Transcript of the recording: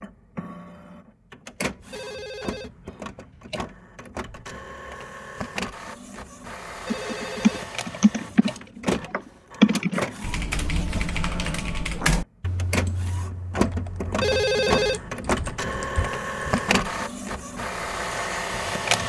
(no speech)